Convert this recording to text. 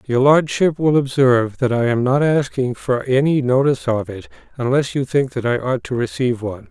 Your Lordship will observe that I am not asking for any notice of it, unless you think that I ought to receive one.